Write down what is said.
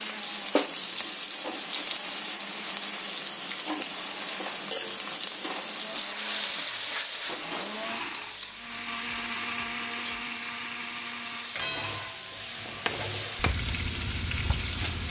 (no speech)